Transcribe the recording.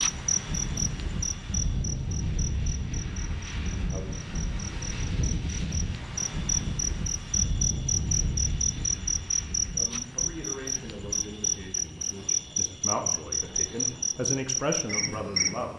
Mouth joy have taken as an expression of brotherly love.